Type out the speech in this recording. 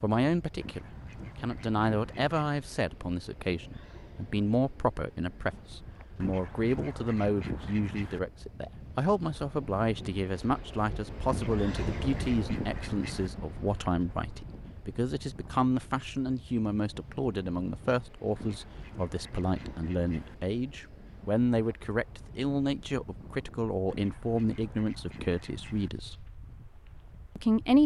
For my own particular, I cannot deny that whatever I have said upon this occasion had been more proper in a preface, and more agreeable to the mode which usually directs it there. I hold myself obliged to give as much light as possible into the beauties and excellences of what I am writing, because it has become the fashion and humour most applauded among the first authors of this polite and learned age, when they would correct the ill nature of critical or inform the ignorance of courteous readers.